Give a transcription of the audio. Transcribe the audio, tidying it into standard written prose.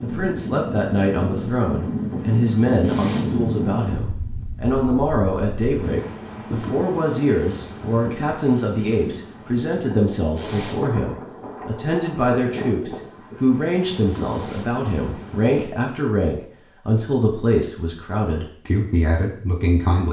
The prince slept that night on the throne, and his men on the stools about him. And on the morrow at daybreak, the 4 wazirs, or captains of the apes, presented themselves before him, attended by their troops, who ranged themselves about him, rank after rank, until the place was crowded. He added, looking kindly